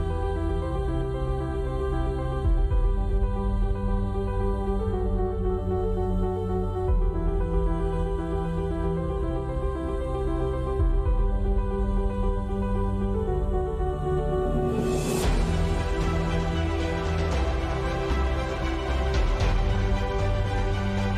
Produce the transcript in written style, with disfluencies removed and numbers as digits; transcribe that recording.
(no speech)